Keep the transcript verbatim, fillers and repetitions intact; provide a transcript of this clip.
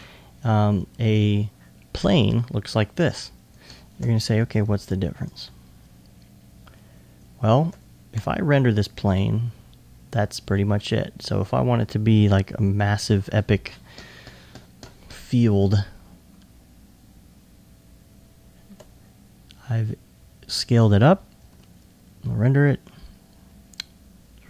um, a plane looks like this. You're going to say, okay, what's the difference? Well, if I render this plane, that's pretty much it. So if I want it to be like a massive, epic field, I've scaled it up. I'll render it.